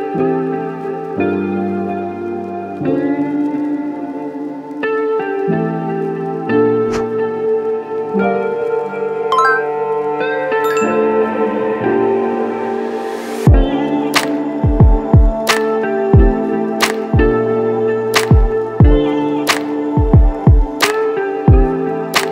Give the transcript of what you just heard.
(no speech)